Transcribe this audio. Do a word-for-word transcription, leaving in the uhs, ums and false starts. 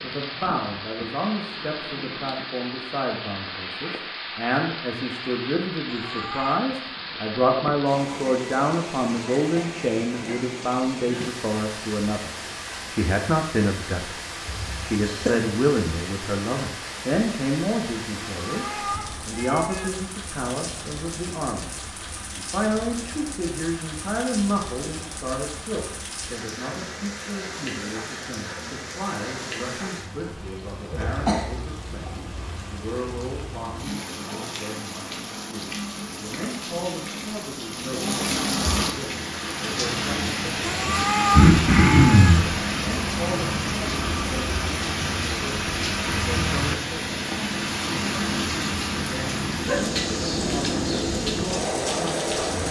was a clown that was on the steps of the platform beside Tom Persis, and as he stood riveted with surprise, I brought my long sword down upon the golden chain that would have bound Deiphobos to another. She had not been abducted. She had fled willingly with her lover. Then came more dignitaries, and the officers of the palace and of the army. And finally, two figures entirely muffled in scarlet silk, so that not a feature of either was distinct. The flyers rushing swiftly above the barren open plain, the whirlpool flocking from the dead mountain. The next hall was probably noticed as their